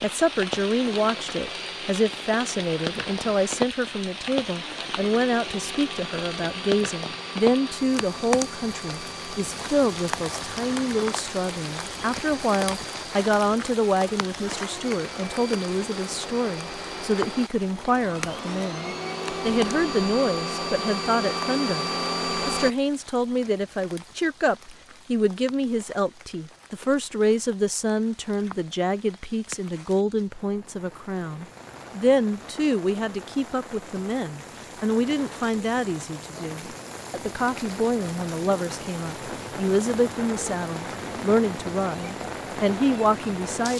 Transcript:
At supper, Jerrine watched it, as if fascinated, until I sent her from the table and went out to speak to her about gazing. Then, too, the whole country is filled with those tiny little strawberries. After a while, I got onto the wagon with Mr. Stewart and told him Elizabeth's story so that he could inquire about the man. They had heard the noise, but had thought it thunder. Mr. Haynes told me that if I would chirk up, he would give me his elk teeth. The first rays of the sun turned the jagged peaks into golden points of a crown. Then, too, we had to keep up with the men, and we didn't find that easy to do. At the coffee boiling when the lovers came up, Elizabeth in the saddle, learning to ride, and he walking beside